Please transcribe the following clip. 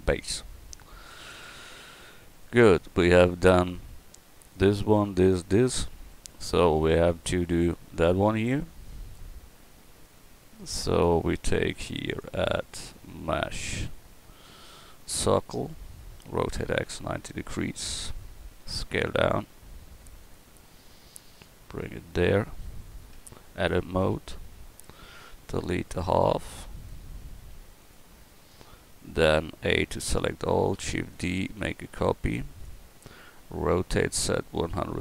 base. Good, we have done this one, this, so we have to do that one here. So we take here at mesh circle, rotate X 90 degrees, scale down, bring it there, edit mode, delete the half, then A to select all, Shift D, make a copy, rotate set 100